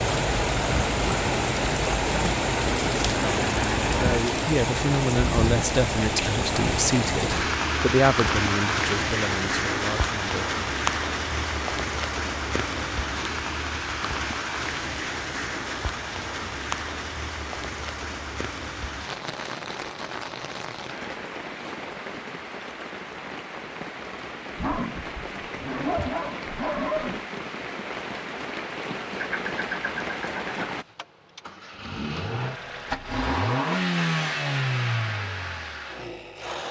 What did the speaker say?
Yeah, the phenomenon are less definite and deep-seated, but the average many individuals belongs to a large number.